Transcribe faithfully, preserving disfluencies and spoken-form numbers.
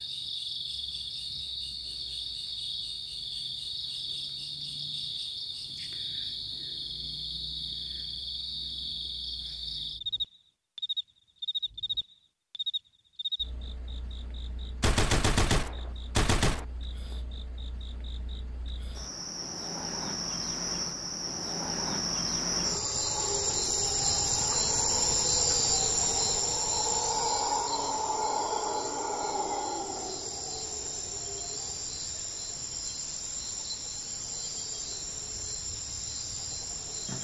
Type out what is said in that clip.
(no speech)